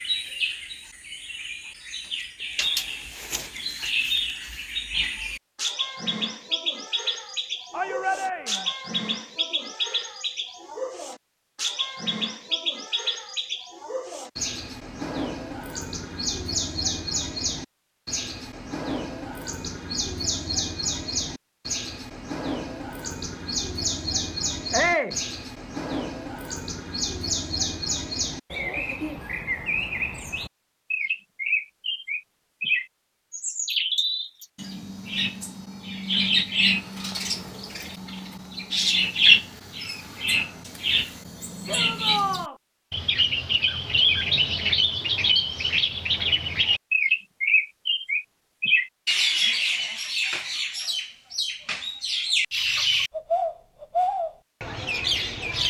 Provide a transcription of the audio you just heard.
(no speech)